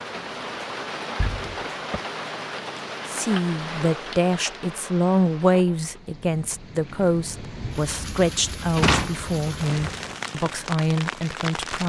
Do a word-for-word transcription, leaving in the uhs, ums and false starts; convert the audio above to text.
sea that dashed its long waves against the coast was stretched out before him, box iron and burnt